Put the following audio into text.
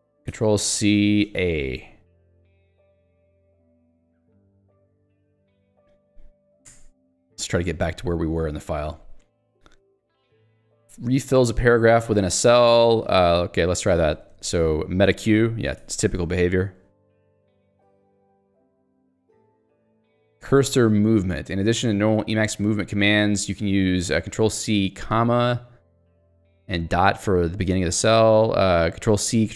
Control C, A. Let's try to get back to where we were in the file. Refills a paragraph within a cell. Okay, let's try that. So meta Q, yeah, it's typical behavior. Cursor movement. In addition to normal Emacs movement commands, you can use Control C, comma, and dot for the beginning of the cell. Control C,